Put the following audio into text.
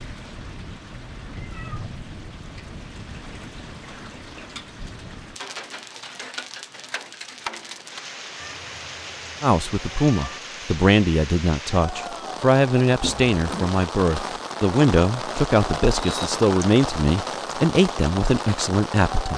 House with the puma. The brandy I did not touch, for I have been an abstainer from my birth. The window took out the biscuits that still remained to me, and ate them with an excellent appetite.